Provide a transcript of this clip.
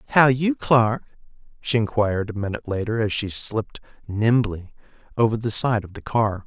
"How you, Clark?" she inquired a minute later as she slipped nimbly over the side of the car.